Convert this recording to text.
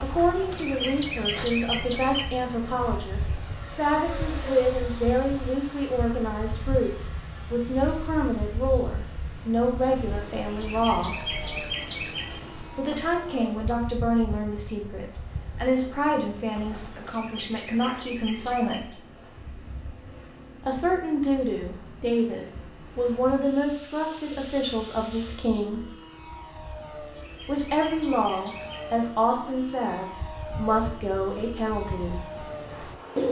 According to the researches of the best anthropologists, savages live in very loosely organized groups, with no permanent ruler, no regular family law. But the time came when Dr. Burney learned the secret, and his pride in Fanny's accomplishment could not keep him silent. A certain Dudu, David, was one of the most trusted officials of his king. With every law, as Austin says, must go a penalty.